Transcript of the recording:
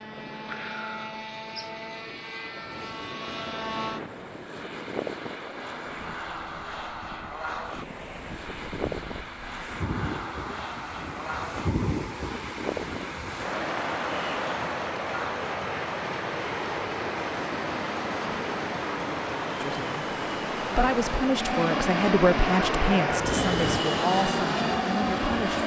But I was punished for it because I had to wear patched pants to Sunday school all summer. And when you're punished